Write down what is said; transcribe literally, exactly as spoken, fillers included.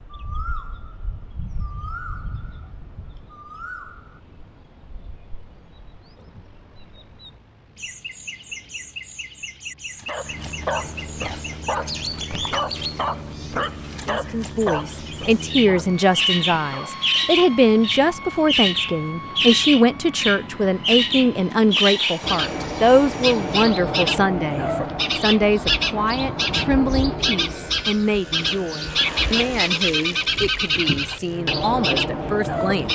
Justin's voice and tears in Justin's eyes. It had been just before Thanksgiving, and she went to church with an aching and ungrateful heart. Those were wonderful Sundays, Sundays of quiet, trembling peace and maiden joy. A man who, it could be seen almost at first glance,